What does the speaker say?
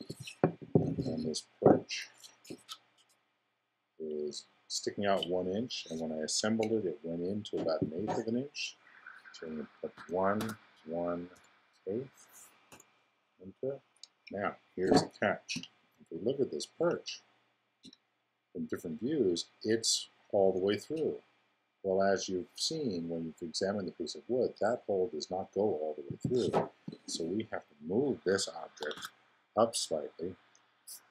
And this perch is sticking out 1 inch, and when I assembled it, it went into about 1/8 of an inch. So I'm going to put 1/1/8 into it. Now, here's the catch. If we look at this perch from different views, it's all the way through. Well, as you've seen when you've examined the piece of wood, that hole does not go all the way through. So we have to move this object up slightly